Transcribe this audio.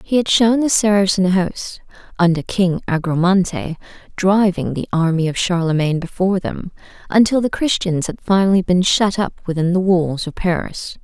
He had shown the Saracen host, under King Agramante, driving the army of Charlemagne before them, until the Christians had finally been shut up within the walls of Paris.